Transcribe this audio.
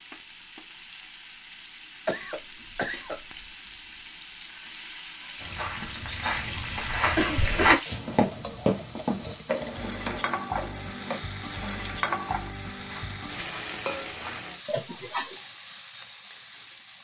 (no speech)